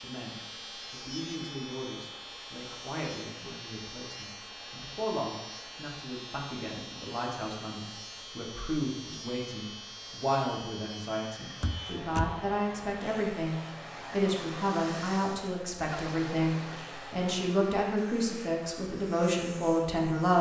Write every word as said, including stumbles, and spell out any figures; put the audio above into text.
The man, obediently his orders, lay quietly where he had placed him, and before long Natty was back again at the lighthouse landing, where Prue was waiting, wild with anxiety. "To God that I expect everything. It is from heaven I ought to expect everything." And she looked at her crucifix with a devotion full of tender love.